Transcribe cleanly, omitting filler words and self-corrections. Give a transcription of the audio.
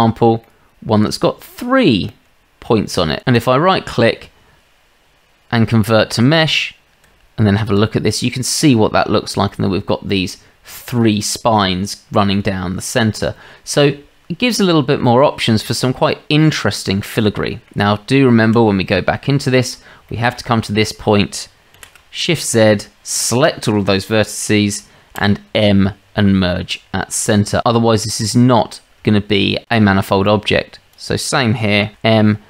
example, one that's got 3 points on it. And if I right click and convert to mesh and then have a look at this, you can see what that looks like, and then we've got these 3 spines running down the center. So it gives a little bit more options for some quite interesting filigree. Now do remember, when we go back into this, we have to come to this point, Shift Z, select all of those vertices, and M and merge at center. Otherwise this is not going to be a manifold object. So same here, M,